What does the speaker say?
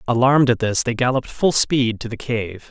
Alarmed at this, they galloped full speed to the cave.